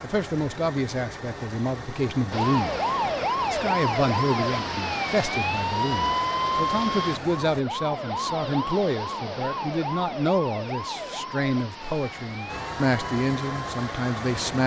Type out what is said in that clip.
The first and most obvious aspect was the multiplication of balloons. The sky of Bun Hill began to be infested by balloons. So Tom took his goods out himself and sought employers for Bert, who did not know of this strain of poetry, and smashed the engine. Sometimes they smashed